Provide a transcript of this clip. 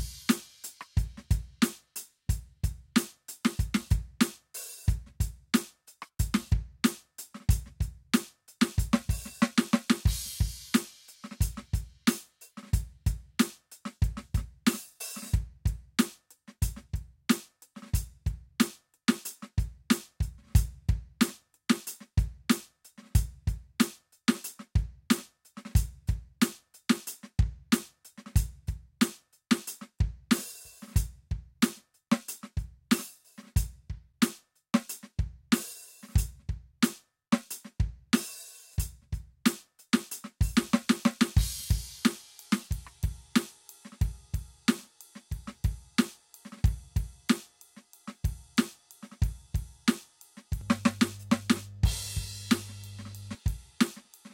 (no speech)